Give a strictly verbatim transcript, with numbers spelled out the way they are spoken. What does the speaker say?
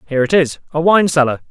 Here it is, a wine cellar.